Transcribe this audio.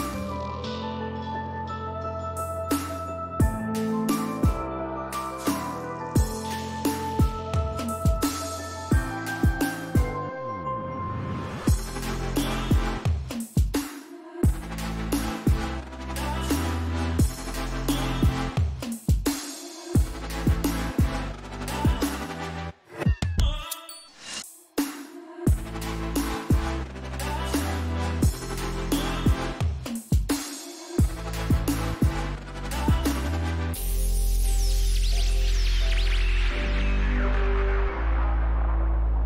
(no speech)